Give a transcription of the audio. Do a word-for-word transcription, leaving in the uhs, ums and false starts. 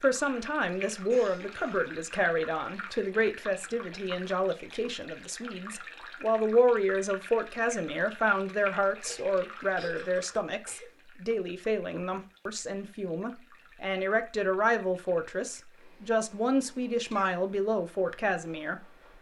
For some time this war of the cupboard was carried on, to the great festivity and jollification of the Swedes, while the warriors of Fort Casimir found their hearts, or rather their stomachs, daily failing them, horse and fume, and erected a rival fortress, just one Swedish mile below Fort Casimir,